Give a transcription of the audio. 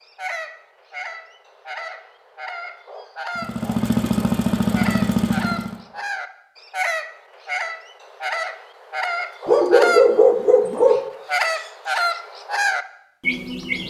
(no speech)